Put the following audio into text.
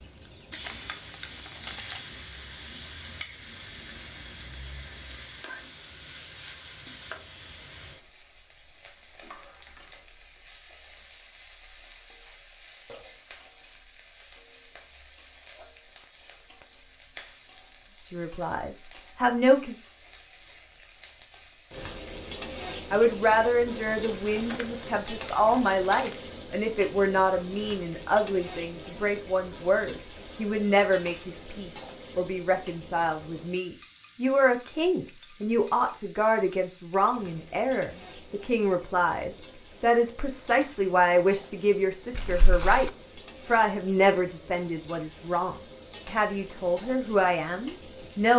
She replies, I would rather endure the winds and the tempests all my life, and if it were not a mean and ugly thing to break one's word, he would never make his peace or be reconciled with me. You are a king, and you ought to guard against wrong and error. The king replies, that is precisely why I wish to give your sister her rights, for I have never defended what is wrong. Have you told her who I am? No,